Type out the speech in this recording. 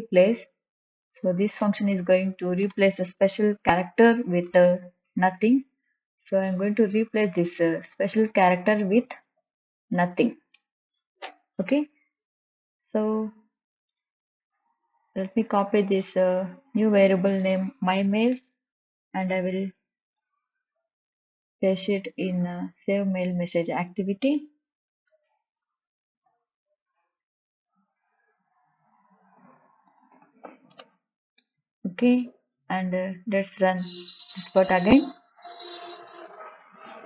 replace. So this function is going to replace a special character with nothing. So I'm going to replace this special character with nothing. Okay, so let me copy this new variable name mymails, and I will paste it in save mail message activity. Okay, and let's run this part again.